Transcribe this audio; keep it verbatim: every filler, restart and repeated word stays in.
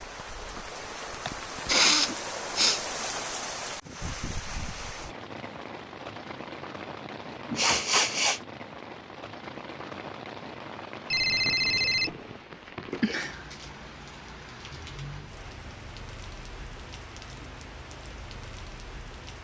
(no speech)